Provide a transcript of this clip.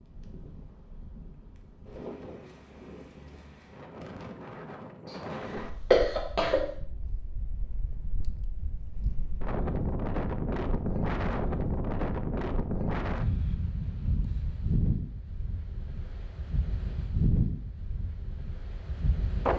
(no speech)